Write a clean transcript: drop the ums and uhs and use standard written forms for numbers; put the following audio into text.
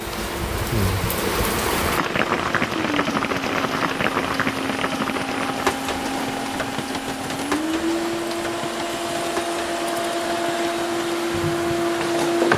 (no speech)